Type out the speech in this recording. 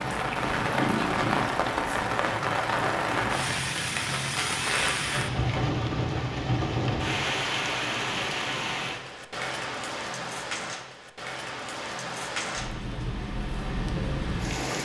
(no speech)